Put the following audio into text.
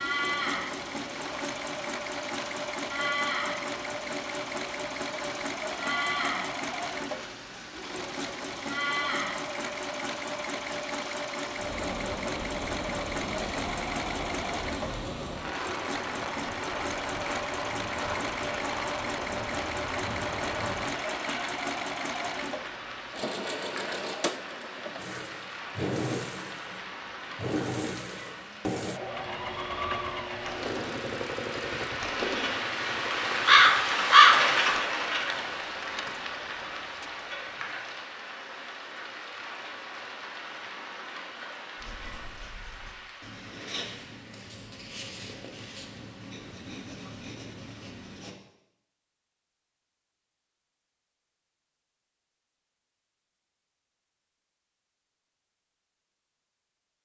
(no speech)